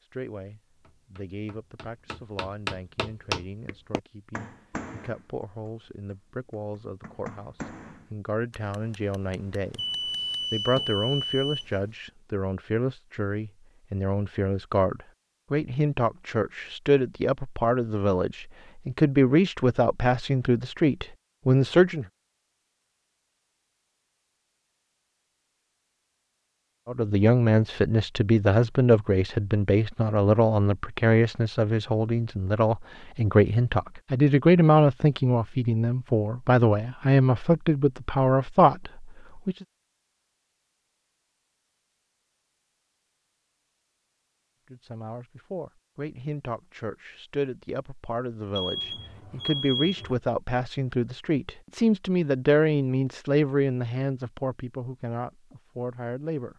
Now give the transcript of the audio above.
straightway. They gave up the practice of law in banking and trading and storekeeping, and cut portholes in the brick walls of the courthouse, and guarded town and jail night and day. They brought their own fearless judge, their own fearless jury, and their own fearless guard. Great Hintock Church stood at the upper part of the village, and could be reached without passing through the street. When the surgeon out of the young man's fitness to be the husband of Grace had been based not a little on the precariousness of his holdings in Little and Great Hintock. I did a great amount of thinking while feeding them, for, by the way, I am afflicted with the power of thought, which is some hours before. Great Hintock Church stood at the upper part of the village, and could be reached without passing through the street. It seems to me that dairying means slavery in the hands of poor people who cannot afford hired labor.